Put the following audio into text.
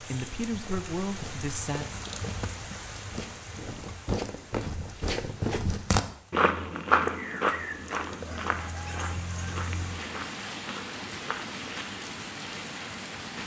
In the Petersburg world, this sad...